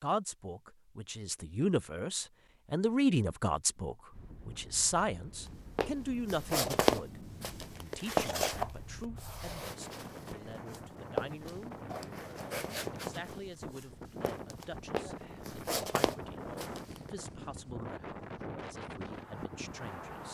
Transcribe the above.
God's book, which is the universe, and the reading of God's book, which is science, can do you nothing but good, and teach you nothing but truth and wisdom. He led her to the dining room, exactly as he would have led a duchess into a high pretty home, if it is possible now, as if we had been strangers.